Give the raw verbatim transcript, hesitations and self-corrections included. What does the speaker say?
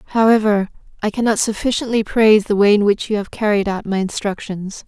However, I cannot sufficiently praise the way in which you have carried out my instructions.